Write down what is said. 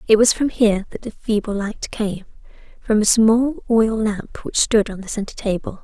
It was from here that the feeble light came, from a small oil lamp which stood on the centre table.